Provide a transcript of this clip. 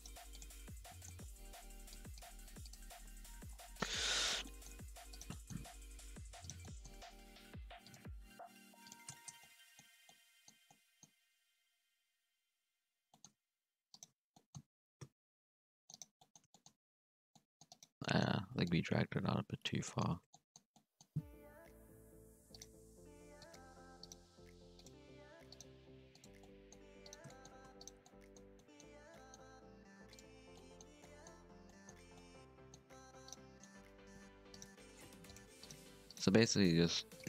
I think we dragged it out a bit too far. So basically just